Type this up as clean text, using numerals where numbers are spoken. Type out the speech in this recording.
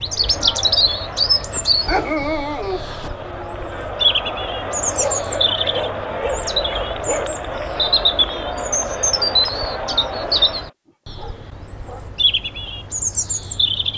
(no speech)